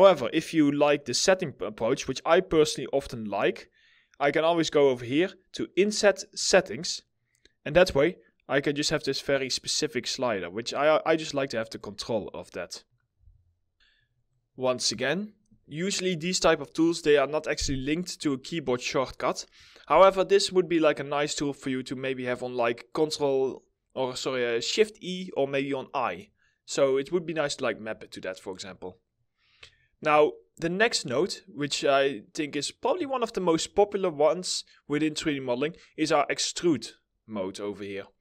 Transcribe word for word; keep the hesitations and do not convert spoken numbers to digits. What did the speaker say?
However, if you like the setting approach, which I personally often like, I can always go over here to Inset Settings. And that way, I can just have this very specific slider, which I, I just like to have the control of that. Once again, usually these type of tools, they are not actually linked to a keyboard shortcut. However, this would be like a nice tool for you to maybe have on like Control, or sorry, uh, Shift E, or maybe on I. So it would be nice to like map it to that, for example. Now, the next node, which I think is probably one of the most popular ones within three D modeling, is our extrude mode over here.